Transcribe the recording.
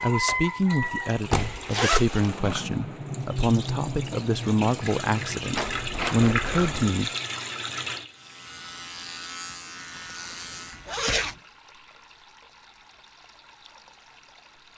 I was speaking with the editor of the paper in question upon the topic of this remarkable accident, when it occurred to me